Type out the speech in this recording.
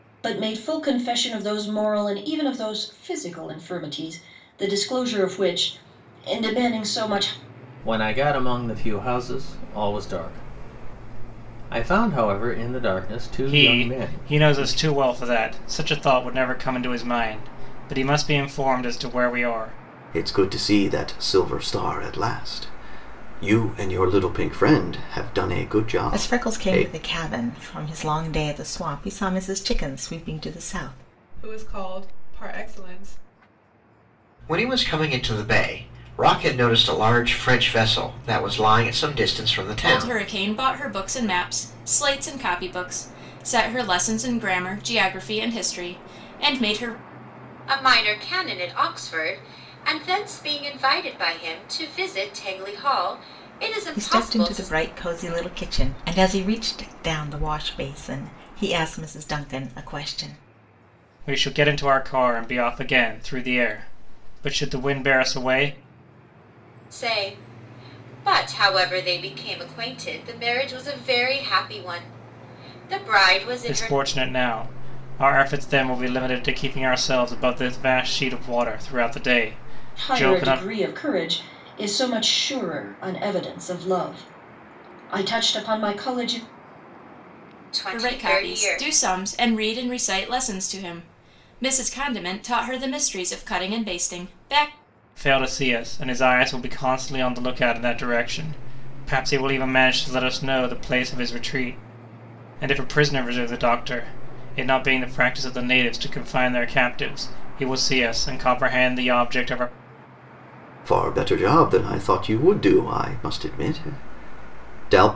but made full confession of those moral and even of those physical infirmities, the disclosure of which, in demanding so much... When I got among the few houses, all was dark. I found, however, in the darkness 2 young men. He knows us too well for that. Such a thought would never come into his mind. But he must be informed as to where we are. It's good to see that silver star at last. You and your little pink friend have done a good job. As Freckles came to the cabin from his long day at the swamp, he saw Mrs. Chicken sweeping to the south, who was called par excellence. When he was coming into the bay, Rock had noticed a large French vessel that was lying at some distance from the town. Old Hurricane bought her books and maps, slates and copybooks, set her lessons in grammar, geography, and history, and made her a minor canon at Oxford, and thence being invited by him to visit Tangley Hall, it is impossible. He stepped into the bright, cozy little kitchen, and as he reached down the wash basin, he asked Mrs. Duncan a question. We shall get into our car and be off again through the air. But should the wind bear us away? Say. But, however they became acquainted, the marriage was a very happy one. The bride was in her... It's fortunate now. Our efforts then will be limited to keeping ourselves above this vast sheet of water throughout the day. Higher degree of courage is so much surer an evidence of love. I touched upon my college... 20-30 copies, do sums, and read and recite lessons to him. Mrs. Condiment taught her the mysteries of cutting and basting. Fail to see us, and his eyes will be constantly on the lookout in that direction. Perhaps he will even manage to let us know the place of his retreat. And if a prisoner, reserved the doctor, it not being the practice of the natives to confine their captives, he will see us and comprehend the object of our... Far better job than I thought you would do, I must admit.